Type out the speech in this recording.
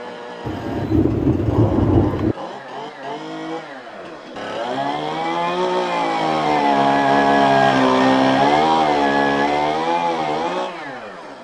(no speech)